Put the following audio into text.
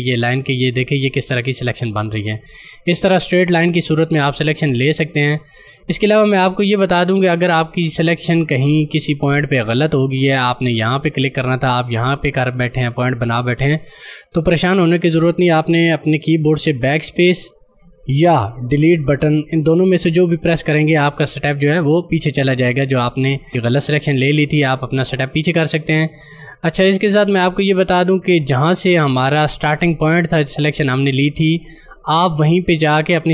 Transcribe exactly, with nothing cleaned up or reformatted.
ये लाइन की ये देखें ये किस तरह की सिलेक्शन बन रही है। इस तरह स्ट्रेट लाइन की सूरत में आप सिलेक्शन ले सकते हैं। इसके अलावा मैं आपको ये बता दूं कि अगर आपकी सिलेक्शन कहीं किसी पॉइंट पे गलत हो गई है, आपने यहाँ पे क्लिक करना था, आप यहाँ पे कर बैठे हैं, पॉइंट बना बैठे हैं, तो परेशान होने की ज़रूरत नहीं। आपने अपने कीबोर्ड से बैक स्पेस या डिलीट बटन इन दोनों में से जो भी प्रेस करेंगे आपका स्टेप जो है वो पीछे चला जाएगा। जो आपने गलत सिलेक्शन ले ली थी आप अपना स्टेप पीछे कर सकते हैं। अच्छा, इसके साथ मैं आपको ये बता दूं कि जहाँ से हमारा स्टार्टिंग पॉइंट था सिलेक्शन हमने ली थी, आप वहीं पे जाके अपनी